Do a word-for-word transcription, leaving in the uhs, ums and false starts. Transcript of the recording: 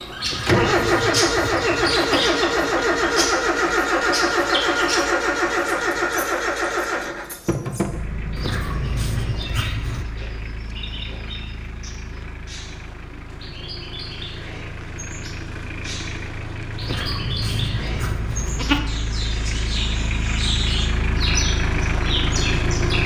(no speech)